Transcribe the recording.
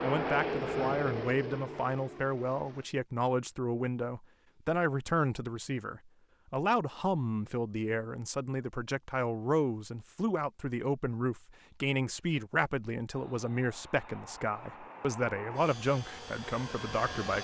I went back to the flyer and waved him a final farewell, which he acknowledged through a window. Then I returned to the receiver. A loud hum filled the air, and suddenly the projectile rose and flew out through the open roof, gaining speed rapidly until it was a mere speck in the sky. It was that a lot of junk had come for the Dr. Bike